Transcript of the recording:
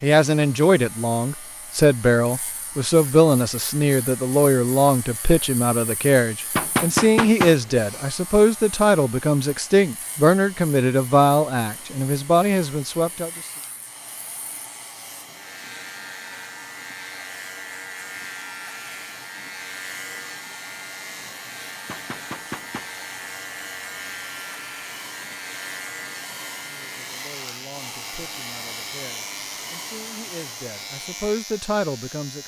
"He hasn't enjoyed it long," said Beryl, with so villainous a sneer that the lawyer longed to pitch him out of the carriage. "And seeing he is dead, I suppose the title becomes extinct. Bernard committed a vile act, and if his body has been swept out to sea..." I suppose the title becomes